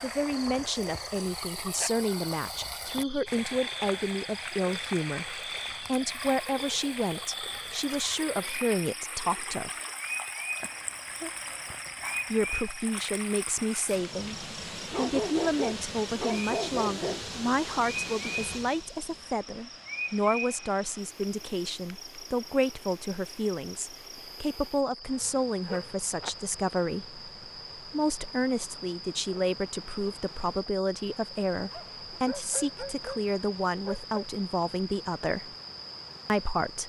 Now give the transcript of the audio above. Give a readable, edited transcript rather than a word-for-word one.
The very mention of anything concerning the match threw her into an agony of ill humor, and wherever she went, she was sure of hearing it talked of. Your profusion makes me saving, and if you lament over him much longer, my heart will be as light as a feather. Nor was Darcy's vindication, though grateful to her feelings, capable of consoling her for such discovery. Most earnestly did she labor to prove the probability of error, and seek to clear the one without involving the other. For my part,